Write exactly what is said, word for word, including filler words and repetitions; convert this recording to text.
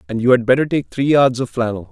and you had better take three yards of flannel.